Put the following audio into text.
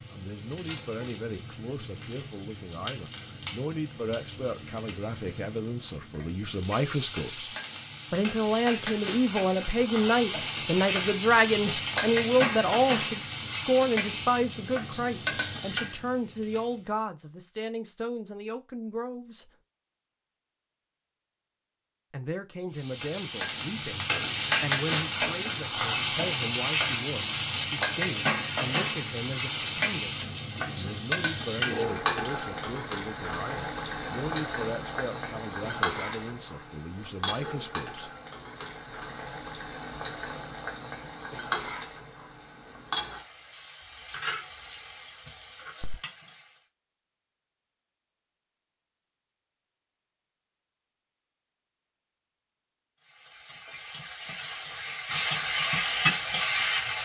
There's no need for any very close or careful looking either. No need for expert calligraphic evidence or for the use of microscopes. But into the land came an evil and a pagan knight, the Knight of the Dragon, and he willed that all should scorn and despise the good Christ, and should turn to the old gods of the standing stones and the oaken groves. And there came to him a damsel, weeping, and when he craved of her to tell him why she would, she stayed and looked at him as if astounded. There's no need for any very close or careful looking either. No need for expert calligraphic evidence or for the use of microscopes.